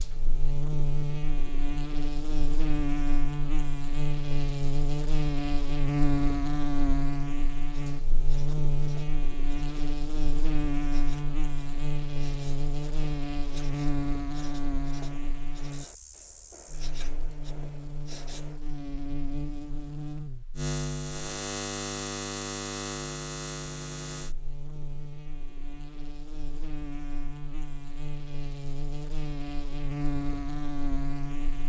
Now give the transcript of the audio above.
(no speech)